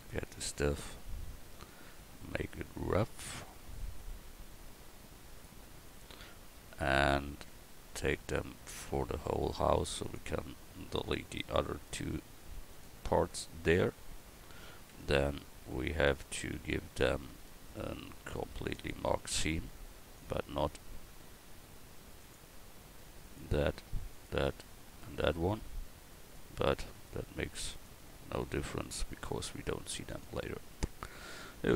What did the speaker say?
Got the stuff. Make it rough. And take them for the whole house, so we can delete the other two parts there. Then we have to give them a completely marked seam, but not that, and that one. But that makes no difference because we don't see them later.